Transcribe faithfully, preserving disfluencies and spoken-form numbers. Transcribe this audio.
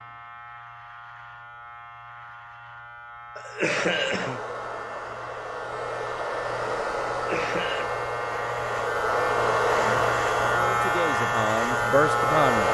Burst upon me.